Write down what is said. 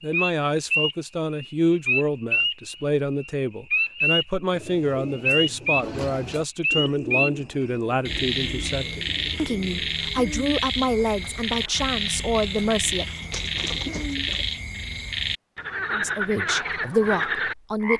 Then my eyes focused on a huge world map displayed on the table, and I put my finger on the very spot where I just determined longitude and latitude intersected. Thanking me, I drew up my legs and by chance oared the Mercia. A ridge of the rock on which